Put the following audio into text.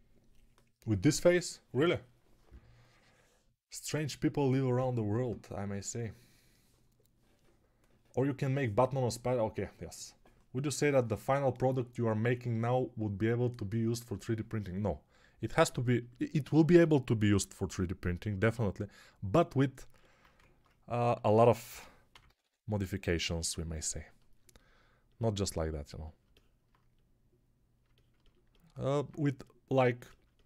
With this face? Really? Strange people live around the world, I may say. Or you can make Batman or Spider... Okay, yes. Would you say that the final product you are making now would be able to be used for 3D printing? No. It has to be... It will be able to be used for 3D printing, definitely. But with a lot of modifications, we may say. Not just like that, you know. With, like,